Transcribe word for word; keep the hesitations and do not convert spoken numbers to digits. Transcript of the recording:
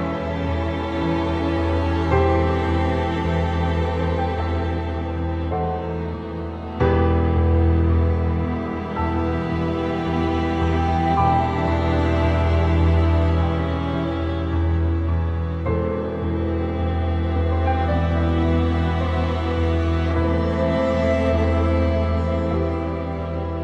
(no speech)